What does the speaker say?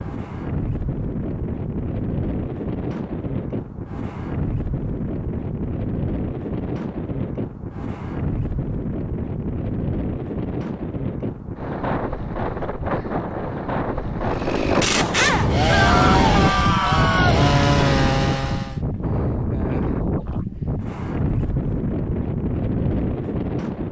(no speech)